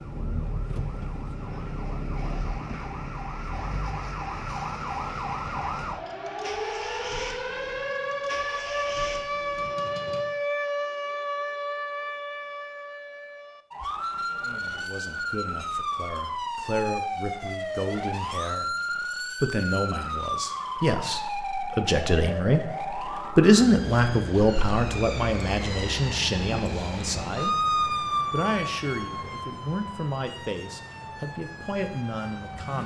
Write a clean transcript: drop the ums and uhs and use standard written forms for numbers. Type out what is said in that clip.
Wasn't good enough for Clara. Clara Ripley, golden hair. But then no man was. Yes, objected Amory. But isn't it lack of willpower to let my imagination shinny on the wrong side? But I assure you that if it weren't for my face, I'd be a quiet nun in the convent.